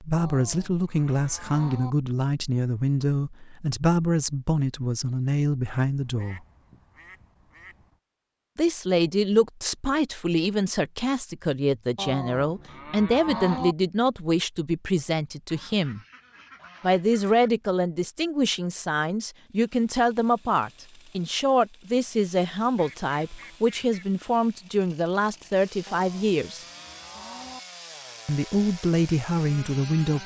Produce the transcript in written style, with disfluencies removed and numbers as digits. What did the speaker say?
Barbara's little looking-glass hung in a good light near the window, and Barbara's bonnet was on a nail behind the door. This lady looked spitefully, even sarcastically at the general, and evidently did not wish to be presented to him. By these radical and distinguishing signs, you can tell them apart. In short, this is a humble type which has been formed during the last 35 years. The old lady hurrying to the window